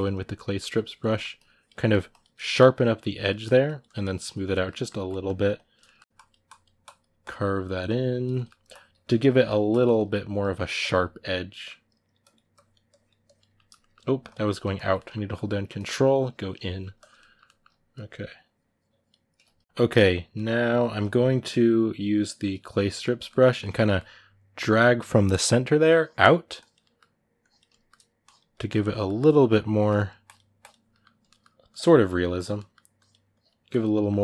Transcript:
Go in with the clay strips brush, kind of sharpen up the edge there, and then smooth it out just a little bit. Carve that in to give it a little bit more of a sharp edge. Oh, that was going out. I need to hold down Control, go in. Okay. Okay, now I'm going to use the clay strips brush and kind of drag from the center there out to give it a little bit more sort of realism. Give it a little more